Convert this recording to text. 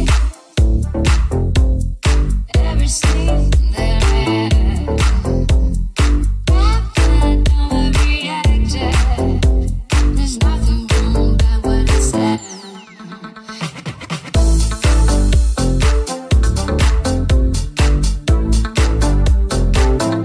(no speech)